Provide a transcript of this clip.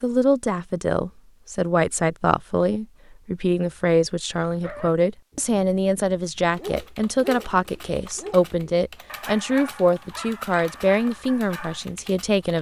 "The little daffodil," said Whiteside thoughtfully, repeating the phrase which Charling had quoted. His hand in the inside of his jacket, and took out a pocket case, opened it, and drew forth the 2 cards bearing the finger impressions he had taken of